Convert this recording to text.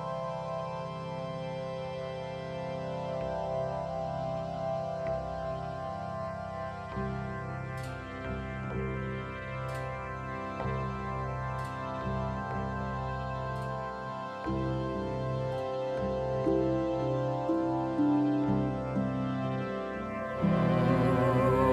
(no speech)